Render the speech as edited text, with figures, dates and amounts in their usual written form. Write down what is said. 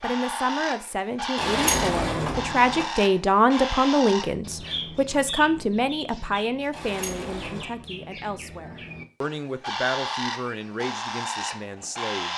But in the summer of 1784, the tragic day dawned upon the Lincolns, which has come to many a pioneer family in Kentucky and elsewhere. Burning with the battle fever and enraged against this man's slave,